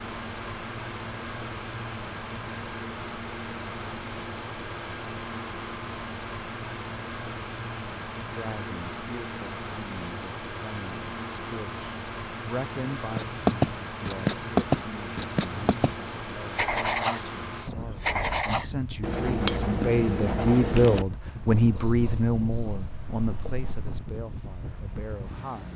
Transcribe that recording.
Dragon fearful coming with flame scorch, reckoned by was but measured night as it lay into sorrow, and centuries he bade them rebuild when he breathed no more on the place of his balefire a barrow high